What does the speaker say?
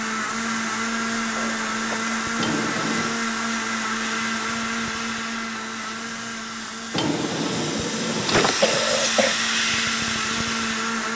(no speech)